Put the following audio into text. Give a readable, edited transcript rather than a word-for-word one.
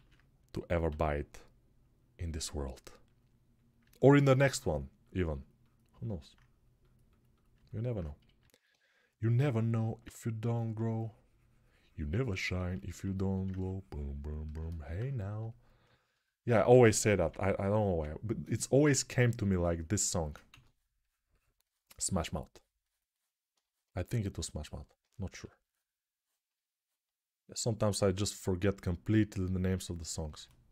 to ever buy it in this world. Or in the next one, even. Who knows? You never know. You never know if you don't grow. You never shine if you don't glow. Boom, boom, boom. Hey now. Yeah, I always say that. I don't know why. But it's always came to me like this song. Smash Mouth. I think it was Smash Mouth. Not sure. Sometimes I just forget completely the names of the songs.